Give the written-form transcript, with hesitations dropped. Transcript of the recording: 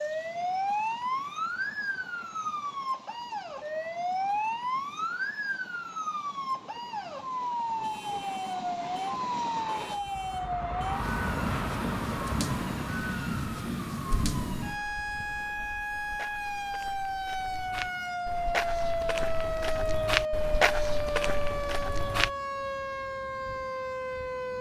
(no speech)